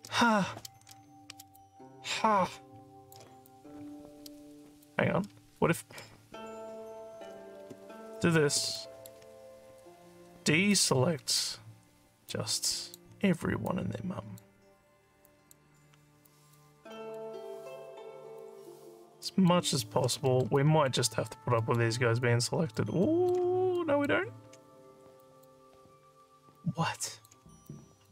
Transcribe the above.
Ha. Ha. Hang on. What if... Do this. Deselect just everyone and their mum. As much as possible. We might just have to put up with these guys being selected. Oh, no we don't. What?